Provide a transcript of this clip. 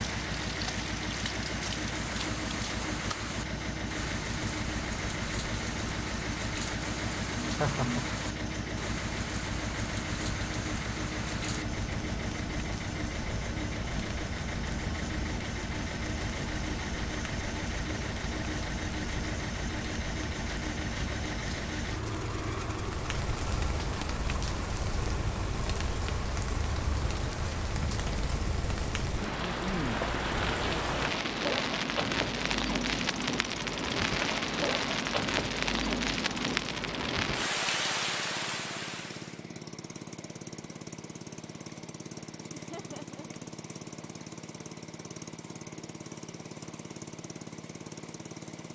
(no speech)